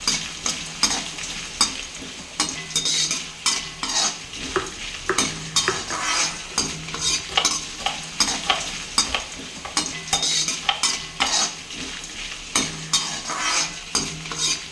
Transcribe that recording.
(no speech)